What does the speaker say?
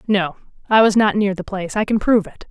No, I was not near the place. I can prove it.